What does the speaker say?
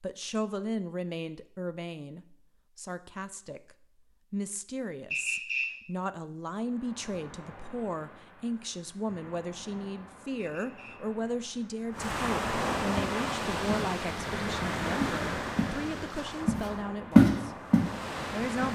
but Chauvelin remained urbane, sarcastic, mysterious. Not a line betrayed to the poor, anxious woman whether she need fear or whether she dared to hope. When they reached the warlike expedition's number, 3 of the cushions fell down at once. "There's no